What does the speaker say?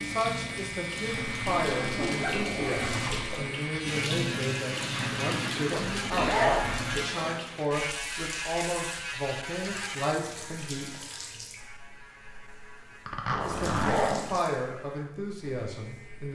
Such is the hidden fire of enthusiasm in human nature that one should allow to charge forth with almost volcanic light and heat. It's the hidden fire of enthusiasm